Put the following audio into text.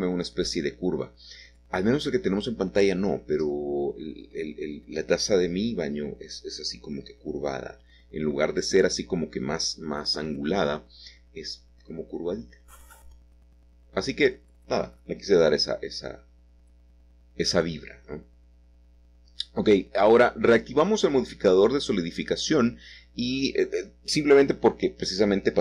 una especie de curva. Al menos el que tenemos en pantalla no, pero la taza de mi baño es así como que curvada. En lugar de ser así como que más angulada, es como curvadita. Así que, nada, le quise dar esa vibra, ¿no? Ok, ahora reactivamos el modificador de solidificación y simplemente porque precisamente